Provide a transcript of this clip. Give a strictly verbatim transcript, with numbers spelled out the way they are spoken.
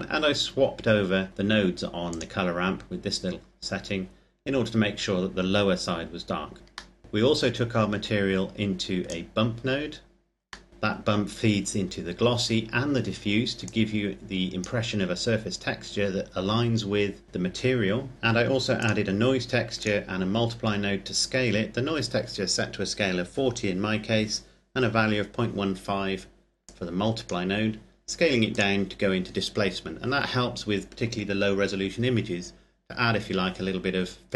And I swapped over the nodes on the color ramp with this little setting in order to make sure that the lower side was dark. We also took our material into a bump node. That bump feeds into the glossy and the diffuse to give you the impression of a surface texture that aligns with the material. And I also added a noise texture and a multiply node to scale it. The noise texture is set to a scale of forty in my case and a value of zero point one five for the multiply node, scaling it down to go into displacement. And that helps with particularly the low resolution images to add, if you like, a little bit of